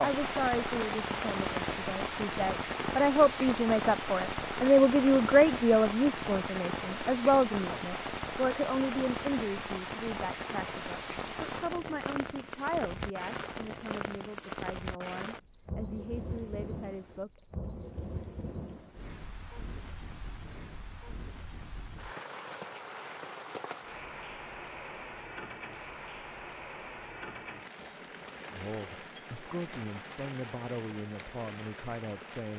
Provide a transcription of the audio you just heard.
I was sorry for your disappointment yesterday, he said, but I hope these will make up for it, and they will give you a great deal of useful information, as well as amusement, for it could only be an injury to you to read that detective book. What troubles my own sweet child? He asked, in a tone of mingled surprise and alarm, as he hastily laid aside his book. Behold, a scorpion stung the bodily in the palm, and he cried out, saying,